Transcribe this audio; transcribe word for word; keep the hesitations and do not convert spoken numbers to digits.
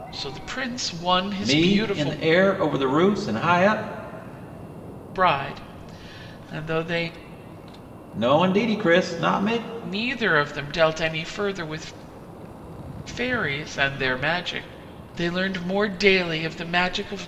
So the prince won his Me beautiful... in the air, over the roofs, and high up? Bride. And though they... No, indeedy, Chris, not me. Neither of them dealt any further with fairies and their magic. They learned more daily of the magic of